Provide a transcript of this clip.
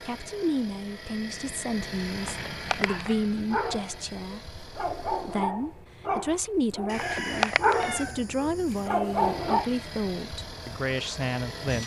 Captain Nemo finished his sentence with a vehement gesture. Then, addressing me directly, as if to drive away an ugly thought. The greyish sand and flint